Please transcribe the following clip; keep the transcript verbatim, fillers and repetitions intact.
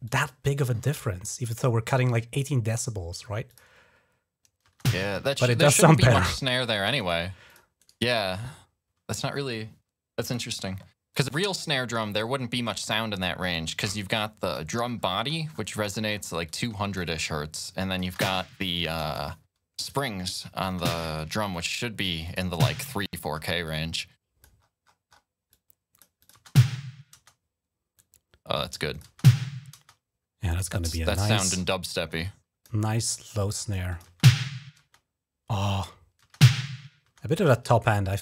that big of a difference, even though we're cutting like eighteen decibels, right? Yeah, that but it there does shouldn't sound be better. Much snare there anyway. Yeah, that's not really, that's interesting. Because a real snare drum, there wouldn't be much sound in that range, because you've got the drum body, which resonates like two hundred-ish hertz, and then you've got the uh, springs on the drum, which should be in the like three, four K range. Oh, that's good. Yeah, that's going to be a that's nice... That's sounding dubsteppy. Nice low snare. Oh. A bit of a top end. I